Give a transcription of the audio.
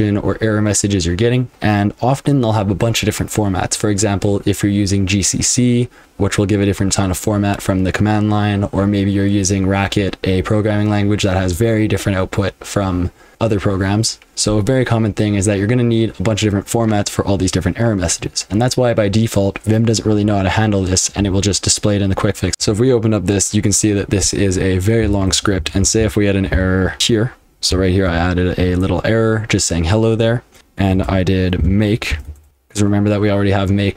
or error messages you're getting. And often they'll have a bunch of different formats. For example, if you're using GCC, which will give a different kind of format from the command line, or maybe you're using Racket, a programming language that has very different output from other programs. So a very common thing is that you're going to need a bunch of different formats for all these different error messages. And that's why by default, Vim doesn't really know how to handle this, and it will just display it in the quick fix. So if we open up this, you can see that this is a very long script. And say if we had an error here, so right here, I added a little error just saying hello there, and I did make, because remember that we already have make